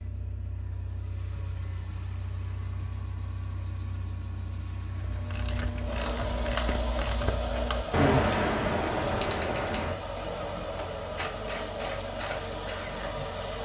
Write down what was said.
(no speech)